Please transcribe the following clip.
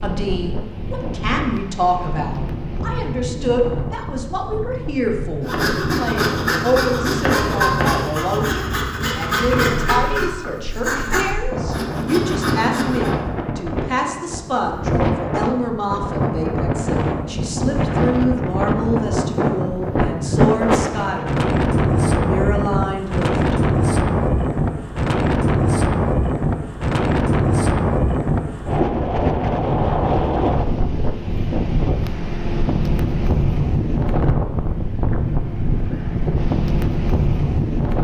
Dean, what can we talk about? I understood that was what we were here for. Playing open cinema and doing tidies for church fairs? You just asked me to pass the spot for Elmer Moffat of Apex City. She slipped through the marble vestibule and soared skyward to the spear-aligned lift.